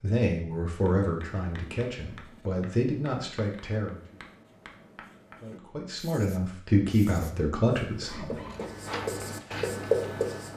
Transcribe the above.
They were forever trying to catch him, but they did not strike terror. But quite smart enough to keep out of their clutches.